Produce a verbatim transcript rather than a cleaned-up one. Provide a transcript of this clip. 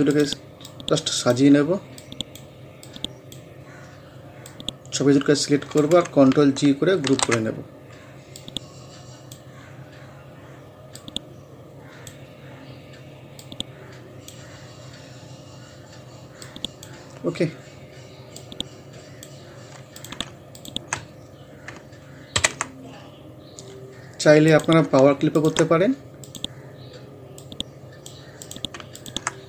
এটাকে জাস্ট সাজিয়ে নেব। ছবি দুটোকে সিলেক্ট করব আর কন্ট্রোল জি করে গ্রুপ করে নেব। ওকে, চাইলে আপনারা পাওয়ার ক্লিপও করতে পারেন।